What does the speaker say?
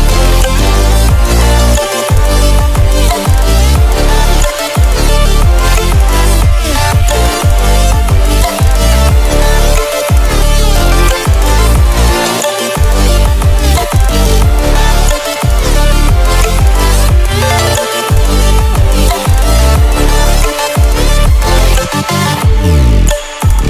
(no speech)